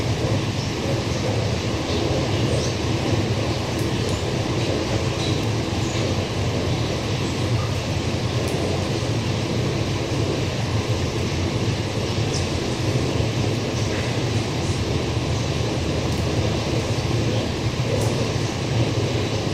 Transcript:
(no speech)